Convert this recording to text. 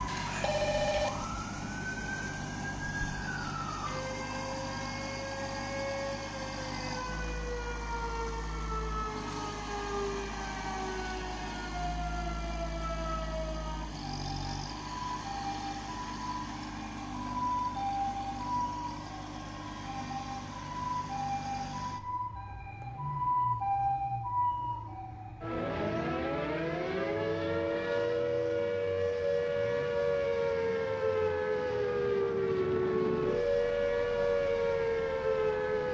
(no speech)